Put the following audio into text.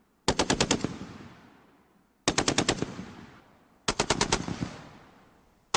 (no speech)